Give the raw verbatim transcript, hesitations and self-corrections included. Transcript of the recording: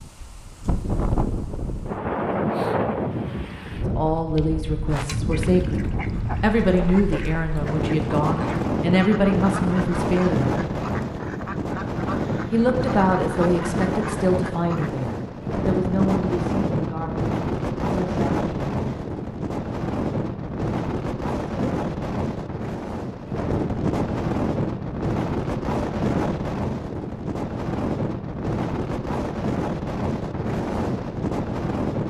All Lily's requests were sacred. Everybody knew the errand on which he had gone, and everybody must move his failure. He looked about as though he expected still to find her there. There was no one to be seen in the garden.